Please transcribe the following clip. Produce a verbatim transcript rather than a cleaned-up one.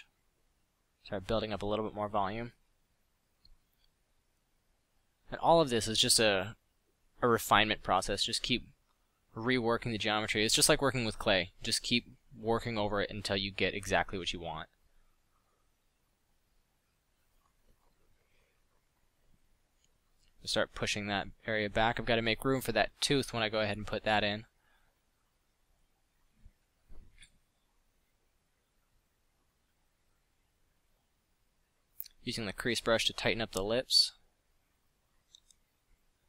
Start building up a little bit more volume. And all of this is just a, a refinement process. Just keep reworking the geometry. It's just like working with clay. Just keep working over it until you get exactly what you want. Start pushing that area back. I've got to make room for that tooth when I go ahead and put that in. Using the crease brush to tighten up the lips.